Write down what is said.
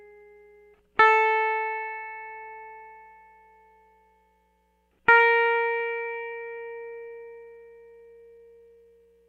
(no speech)